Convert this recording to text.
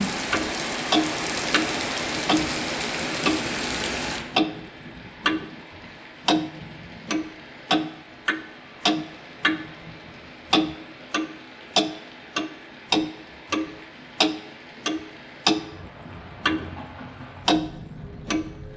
(no speech)